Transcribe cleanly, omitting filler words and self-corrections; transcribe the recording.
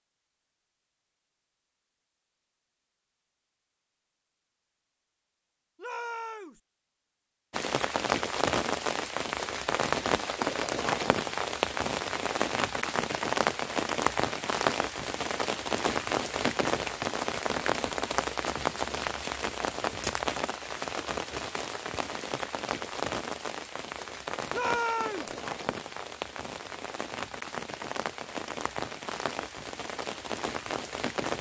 (no speech)